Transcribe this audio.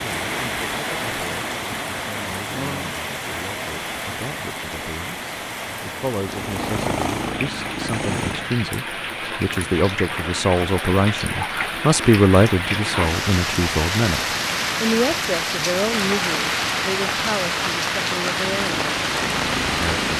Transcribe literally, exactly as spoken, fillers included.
It follows of necessity this something extrinsic, which is the object of the soul's operation, must be related to the soul in a twofold manner. In the excess of their own misery, they will power through the suffering of their enemies.